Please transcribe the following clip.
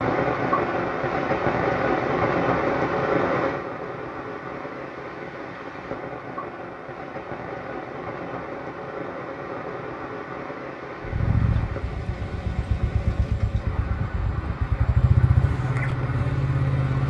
(no speech)